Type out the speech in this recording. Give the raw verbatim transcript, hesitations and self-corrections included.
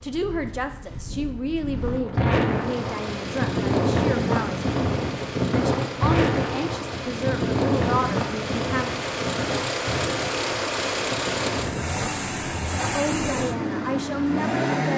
To do her justice, she really believed Edgar gave Diana drugs out of sheer malice for him, and she was honestly anxious to preserve her little daughter from the contaminants. Oh, Diana, I shall never forget